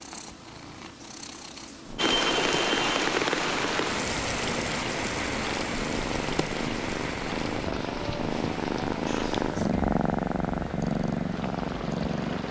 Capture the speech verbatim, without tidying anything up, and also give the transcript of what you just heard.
(no speech)